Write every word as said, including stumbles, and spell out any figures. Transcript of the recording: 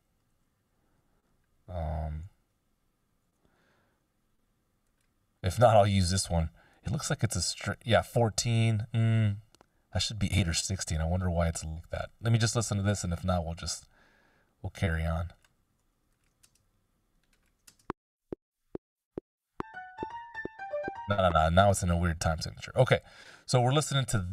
Um, if not, I'll use this one. It looks like it's a straight, yeah, fourteen. Mm, that should be eight or sixteen. I wonder why it's like that. Let me just listen to this, and if not, we'll just, we'll carry on. No, no, no, now it's in a weird time signature. Okay, so we're listening to